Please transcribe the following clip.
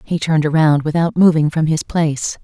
He turned around without moving from his place.